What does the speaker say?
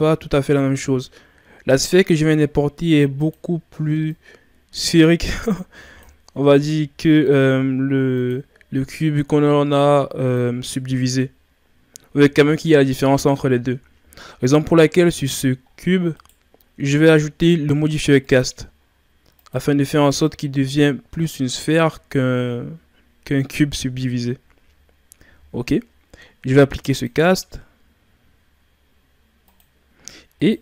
pas tout à fait la même chose. La sphère que je viens d'importer est beaucoup plus sphérique, on va dire, que le cube qu'on a subdivisé. Vous voyez quand même qu'il y a la différence entre les deux. Raison pour laquelle sur ce cube, je vais ajouter le modifier cast afin de faire en sorte qu'il devienne plus une sphère qu'un cube subdivisé. Ok, je vais appliquer ce cast et